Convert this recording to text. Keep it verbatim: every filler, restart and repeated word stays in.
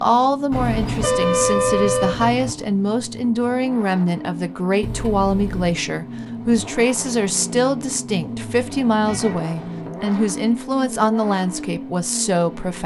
all the more interesting since it is the highest and most enduring remnant of the Great Tuolumne Glacier, whose traces are still distinct fifty miles away, and whose influence on the landscape was so profound.